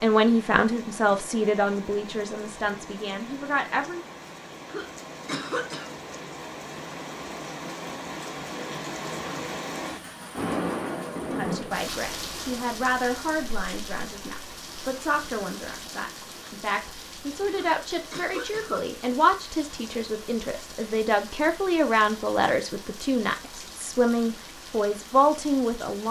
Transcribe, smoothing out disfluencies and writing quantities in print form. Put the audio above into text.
And when he found himself seated on the bleachers and the stunts began, he forgot everything. Touched by grit. He had rather hard lines around his mouth, but softer ones around his eyes. In fact, he sorted out chips very cheerfully and watched his teachers with interest as they dug carefully around the letters with the 2 knives, swimming, poised, vaulting with a